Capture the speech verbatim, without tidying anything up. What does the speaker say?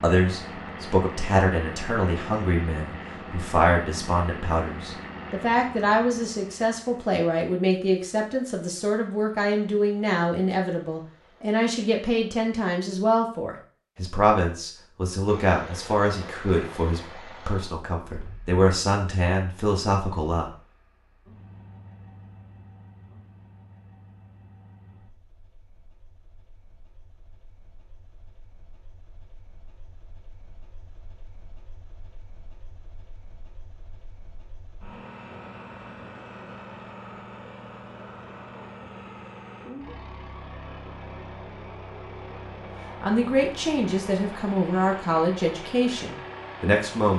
Others spoke of tattered and eternally hungry men who fired despondent powders. The fact that I was a successful playwright would make the acceptance of the sort of work I am doing now inevitable, and I should get paid ten times as well for it. His province was to look out as far as he could for his personal comfort. They were a suntan, philosophical lot. On the great changes that have come over our college education. The next moment,